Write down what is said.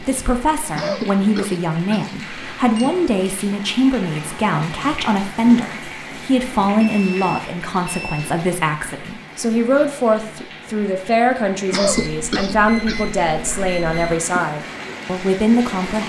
This professor, when he was a young man, had one day seen a chambermaid's gown catch on a fender. He had fallen in love in consequence of this accident. So he rode forth through the fair countries and cities, and found the people dead, slain on every side. Within the comprehension